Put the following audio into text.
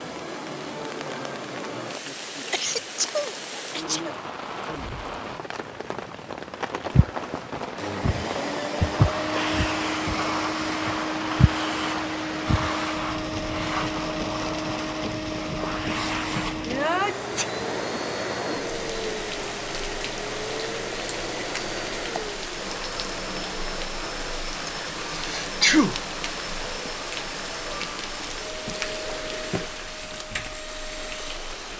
True.